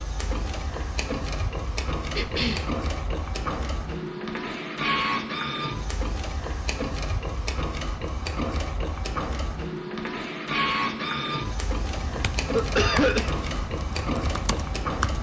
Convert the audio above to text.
(no speech)